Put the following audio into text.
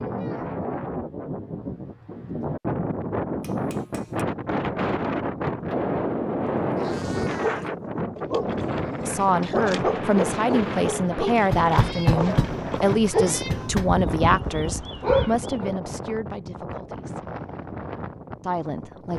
Saw and heard from his hiding place in the pear that afternoon, at least as to one of the actors, must have been obscured by difficulties. Silent, like